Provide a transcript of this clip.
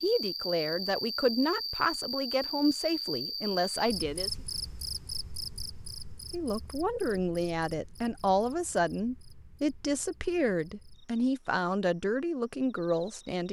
He declared that we could not possibly get home safely unless I did as he looked wonderingly at it, and all of a sudden it disappeared, and he found a dirty-looking girl standing